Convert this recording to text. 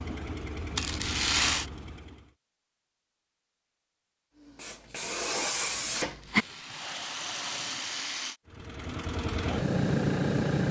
(no speech)